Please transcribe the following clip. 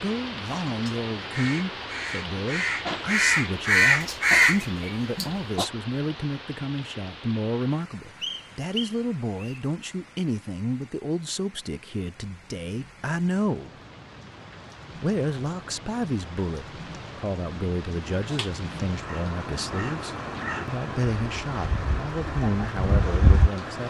Go along, you old coon, said Billy. I see what you're at, intimating that all this was merely to make the coming shot the more remarkable. Daddy's little boy don't shoot anything but the old soap stick here today, I know. Where's Loch Spivey's bullet? Called out Billy to the judges as he finished rolling up his sleeves. Without bidding a shot, all of whom, however, with the exception